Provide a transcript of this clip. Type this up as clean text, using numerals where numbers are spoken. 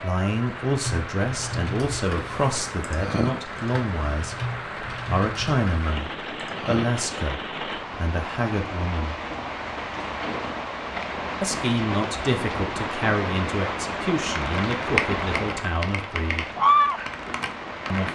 Lying also dressed and also across the bed, not longwise, are a Chinaman, a Lascar, and a haggard woman. A scheme not difficult to carry into execution in the crooked little town of Bree.